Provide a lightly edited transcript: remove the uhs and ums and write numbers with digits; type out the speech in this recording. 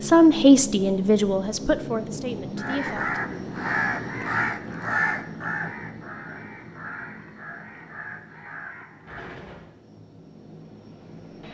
Some hasty individual has put forth a statement to the effect